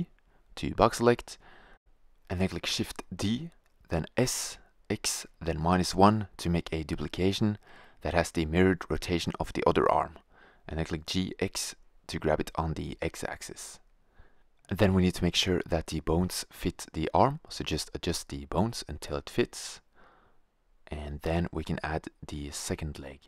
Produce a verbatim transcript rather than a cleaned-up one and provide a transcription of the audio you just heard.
to box select, and then click Shift D, then S, X, then minus one to make a duplication that has the mirrored rotation of the other arm, and then click G, X to grab it on the X-axis. Then we need to make sure that the bones fit the arm, so just adjust the bones until it fits, and then we can add the second leg.